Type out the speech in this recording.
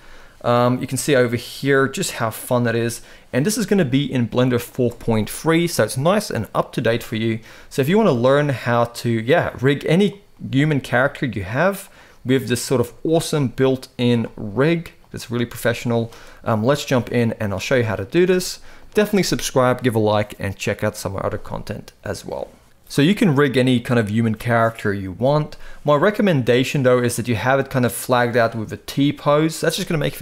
You can see over here just how fun that is. And this is going to be in Blender 4.3, so it's nice and up to date for you. So if you want to learn how to, rig any human character you have with this sort of awesome built-in rig that's really professional, let's jump in and I'll show you how to do this. Definitely subscribe, give a like, and check out some of our other content as well. So you can rig any kind of human character you want. My recommendation though is that you have it kind of flagged out with a T pose. That's just going to make